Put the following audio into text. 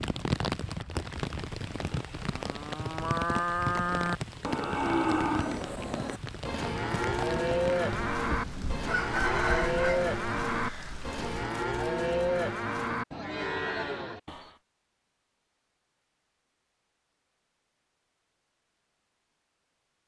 (no speech)